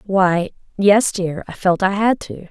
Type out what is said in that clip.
Why, yes, dear, I felt I had to.